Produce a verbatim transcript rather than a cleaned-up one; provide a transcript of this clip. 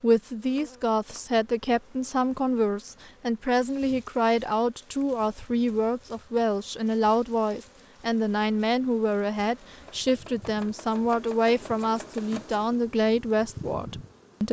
With these Goths had the captain some converse, and presently he cried out two or three words of Welsh in a loud voice, and the nine men who were ahead shifted them somewhat away from us to lead down the glade westward.